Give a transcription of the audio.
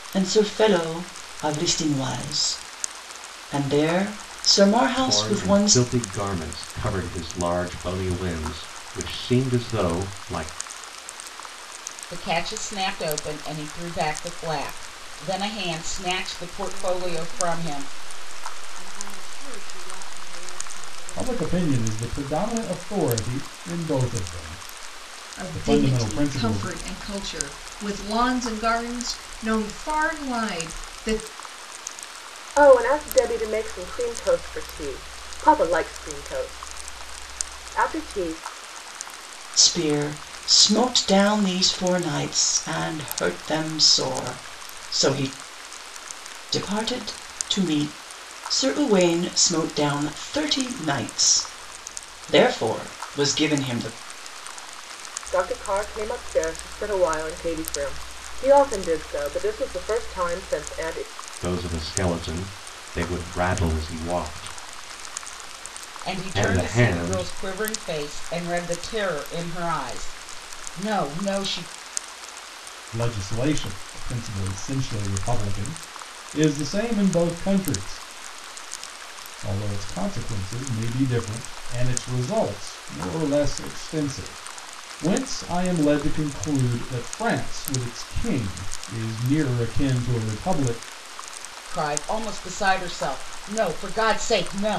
and Sir Fellow of Listingwise. And there Sir Marhaus with one filthy garments covered his large bony limbs, which seemed as though, like... The catches snapped open, and he threw back the flap. Then a hand snatched the portfolio from him. Public opinion is the predominant authority in both of them. Of dignity, comfort, and culture, with lawns and gardens known far and wide that... Oh, and ask Debbie to make some cream toast for tea. Papa likes cream toast. After tea... Spear smote down these 4 knights and hurt them sore. So he departed to meet. Sir Uwaine smote down 30 knights. Therefore was given him the... Dr. Carr came upstairs to sit a while in Katie's room. He often did so, but this was the first time since Aunt... Those of a skeleton, they would rattle as he walked. And he turned to see the girl's quivering face and read the terror in her eyes. No, she... Legislation, principally essentially Republican, is the same in both countries, although its consequences may be different and its results more or less extensive. Whence I am led to conclude that France, with its king, is nearer akin to a republic. Cried, almost beside herself. No, for God's sake, no!